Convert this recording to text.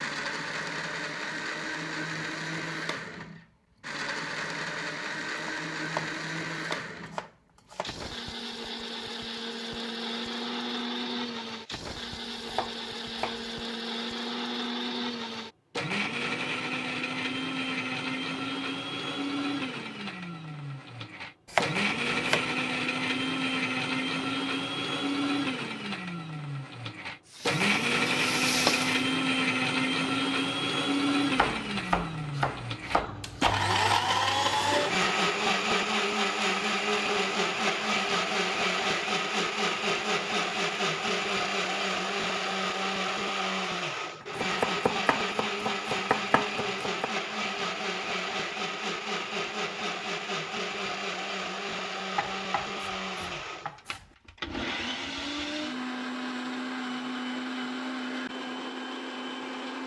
(no speech)